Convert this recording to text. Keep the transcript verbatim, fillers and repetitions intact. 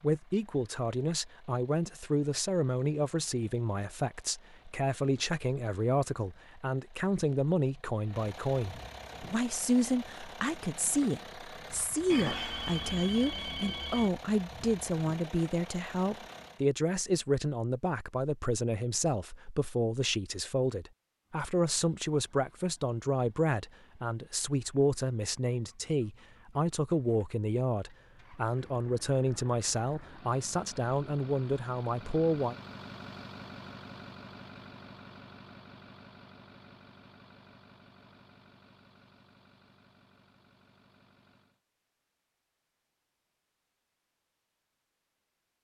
With equal tardiness, I went through the ceremony of receiving my effects, carefully checking every article, and counting the money coin by coin. Why, Susan, I could see it. See it, I tell you, and oh, I did so want to be there to help. The address is written on the back by the prisoner himself before the sheet is folded. After a sumptuous breakfast on dry bread and sweet water misnamed tea, I took a walk in the yard, and on returning to my cell, I sat down and wondered how my poor wife...